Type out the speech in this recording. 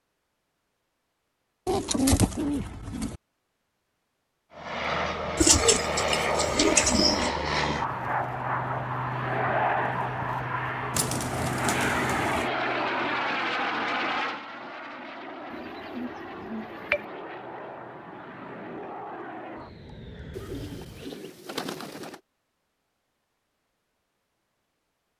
(no speech)